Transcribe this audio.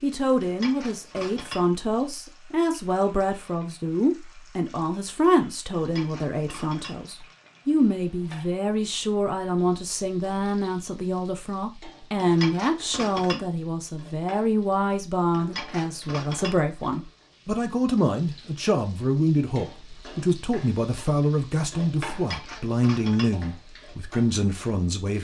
He toed in with his 8 front toes, as well-bred frogs do, and all his friends toed in with their 8 front toes. "You may be very sure I don't want to sing then," answered the older frog. And that showed that he was a very wise bard as well as a brave one. But I call to mind a charm for a wounded hawk, which was taught me by the fowler of Gaston de Foix, blinding noon, with crimson fronds waving